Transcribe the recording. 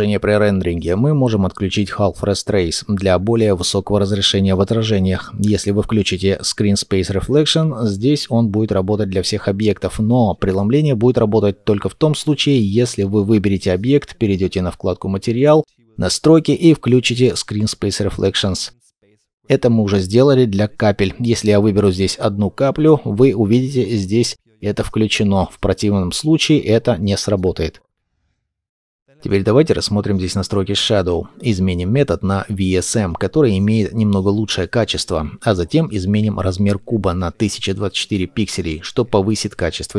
При рендеринге мы можем отключить Half Rest Trace для более высокого разрешения в отражениях. Если вы включите Screen Space Reflection, здесь он будет работать для всех объектов, но преломление будет работать только в том случае, если вы выберете объект, перейдете на вкладку «Материал», «Настройки» и включите Screen Space Reflections. Это мы уже сделали для капель. Если я выберу здесь одну каплю, вы увидите здесь это включено. В противном случае это не сработает. Теперь давайте рассмотрим здесь настройки Shadow. Изменим метод на VSM, который имеет немного лучшее качество, а затем изменим размер куба на 1024 пикселей, что повысит качество